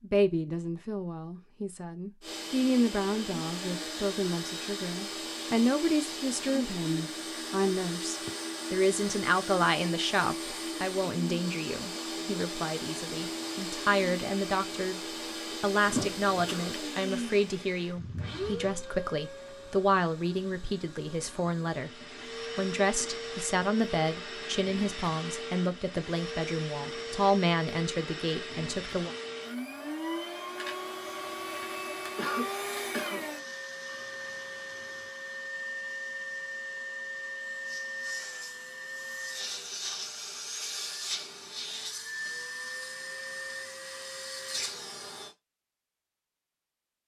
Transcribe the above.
"Baby doesn't feel well," he said, feeding the brown dog with broken lumps of sugar. "And nobody's to disturb him. I'm nurse." "There isn't an alkali in the shop. I won't endanger you," he replied easily. "I'm tired, and the doctor... A last acknowledgement. I am afraid to hear you." He dressed quickly, the while reading repeatedly his foreign letter. When dressed, he sat on the bed, chin in his palms, and looked at the blank bedroom wall. A tall man entered the gate and took the walk.